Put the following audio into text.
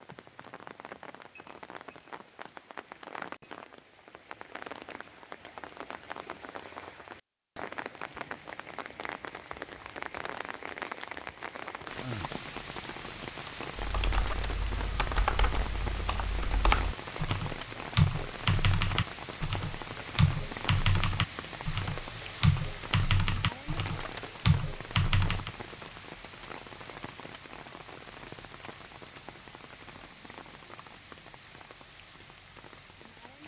(no speech)